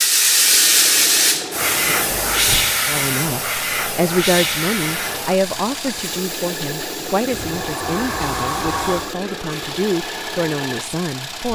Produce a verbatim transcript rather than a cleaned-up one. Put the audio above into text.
Well enough. As regards money, I have offered to do for him quite as much as any father would feel called upon to do for an only son.